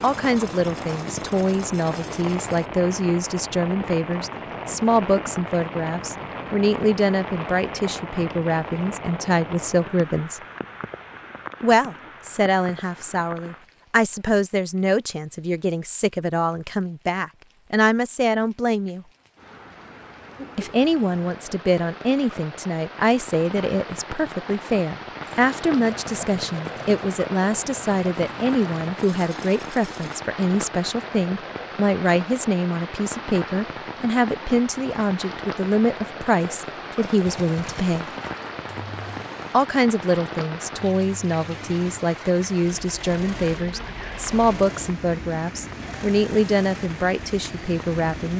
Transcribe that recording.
All kinds of little things, toys, novelties, like those used as German favors, small books and photographs, were neatly done up in bright tissue paper wrappings and tied with silk ribbons. "Well," said Ellen, half sourly, "I suppose there's no chance of your getting sick of it all and coming back, and I must say I don't blame you." "If any one wants to bid on anything tonight, I say that it is perfectly fair." After much discussion it was at last decided that any one who had a great preference for any special thing might write his name on a piece of paper and have it pinned to the object with the limit of price that he was willing to pay. All kinds of little things, toys, novelties, like those used as German favors, small books and photographs, were neatly done up in bright tissue paper wrappings